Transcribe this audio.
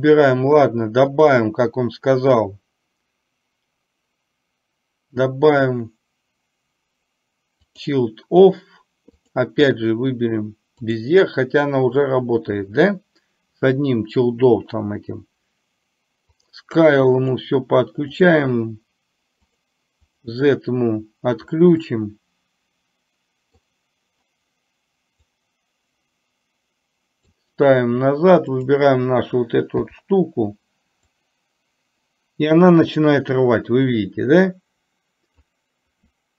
Убираем, ладно, добавим, как он сказал. Добавим tilt off. Опять же выберем Безьер, хотя она уже работает, да? С одним тилдом там этим. Scale ему все подключаем. Z ему отключим. Ставим назад, выбираем нашу вот эту вот штуку. И она начинает рвать, вы видите, да?